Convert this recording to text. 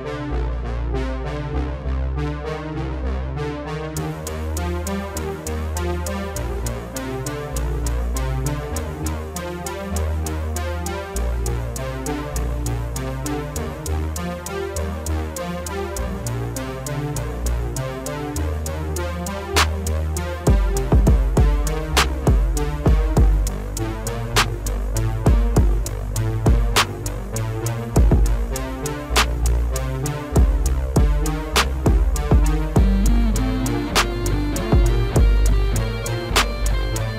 (no speech)